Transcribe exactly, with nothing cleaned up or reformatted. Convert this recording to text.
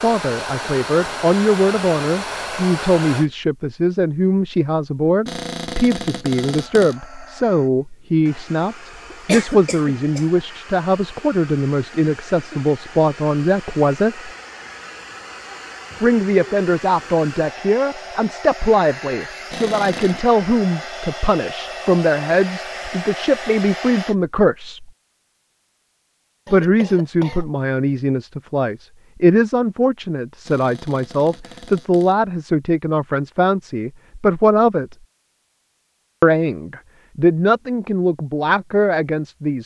Father, I quavered, on your word of honor, can you tell me whose ship this is and whom she has aboard? Peeves was being disturbed. So, he snapped, this was the reason you wished to have us quartered in the most inaccessible spot on deck, was it? Bring the offenders aft on deck here, and step lively, so that I can tell whom to punish from their heads, that the ship may be freed from the curse. But reason soon put my uneasiness to flight. It is unfortunate, said I to myself, that the lad has so taken our friend's fancy, but what of it? Brang, that nothing can look blacker against these